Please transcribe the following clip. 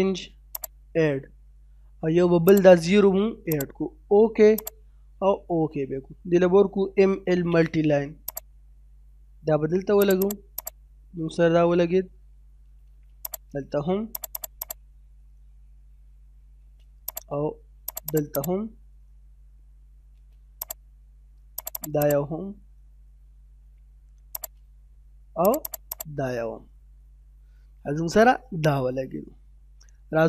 add यो bubble दा 0 मु add को ओके और ओके बेको दिले बोर को ml मल्टी लाइन दा बदलता वो लगू दूसरा दा वो लगे दलता हम और दलता हम दाया हम और दाया हम अजून सारा दा वो लगे